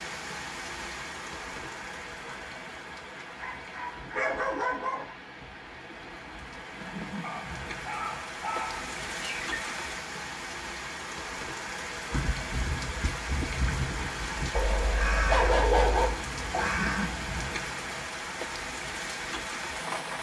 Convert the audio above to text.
(no speech)